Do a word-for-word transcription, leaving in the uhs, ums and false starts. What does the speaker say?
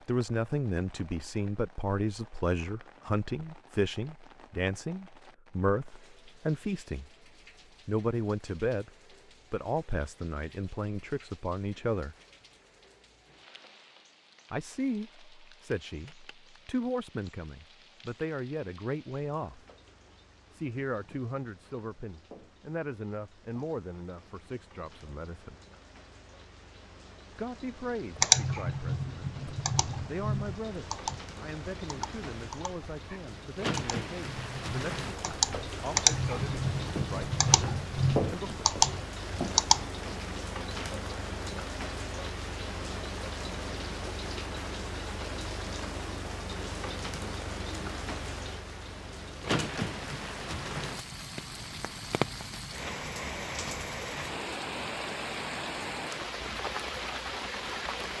There was nothing then to be seen but parties of pleasure, hunting, fishing, dancing, mirth, and feasting. Nobody went to bed, but all passed the night in playing tricks upon each other. "I see," said she, "two horsemen coming, but they are yet a great way off. See, here are two hundred silver pennies, and that is enough, and more than enough, for six drops of medicine." "God be praised," she cried presently. "They are my brothers. I am beckoning to them as well as I can, preventing their gait. The next one, off they started, right, and looked at them.